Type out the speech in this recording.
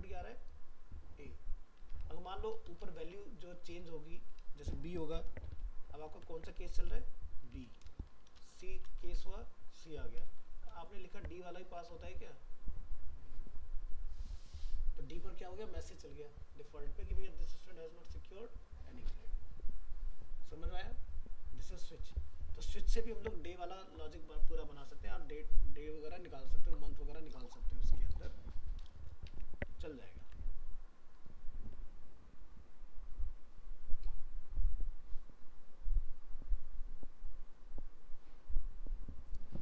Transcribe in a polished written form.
क्या आ रहा है ए। अगर मान लो ऊपर वैल्यू जो चेंज होगी जैसे बी होगा, अब आपका कौन सा केस चल रहा है बी, सी केस हुआ सी आ गया, आपने लिखा डी वाला ही पास होता है क्या, तो डी पर क्या हो गया मैसेज चल गया डिफॉल्ट पे कि भैया this student has not secured any grade. समझ में आया, दिस इज स्विच। तो स्विच से भी हम लोग डे वाला लॉजिक पूरा बना सकते हैं, आप डे वगैरह निकाल सकते हो, मंथ वगैरह निकाल सकते हो, उसके अंदर चल जाएगा।